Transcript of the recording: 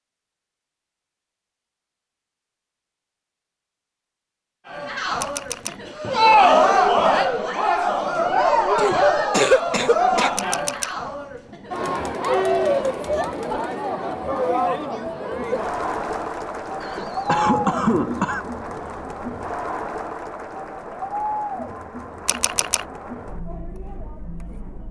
(no speech)